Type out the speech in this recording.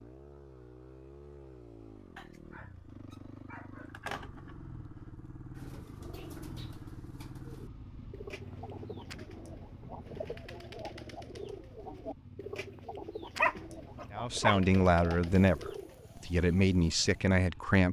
Now sounding louder than ever, yet it made me sick and I had cramps.